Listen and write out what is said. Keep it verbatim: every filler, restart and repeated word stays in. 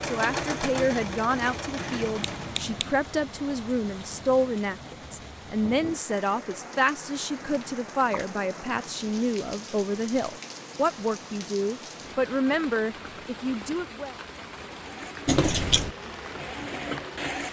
So after Peter had gone out to the field, she crept up to his room and stole the napkins, and then set off as fast as she could to the fire by a path she knew of over the hill. What work you do, but remember, if you do it well...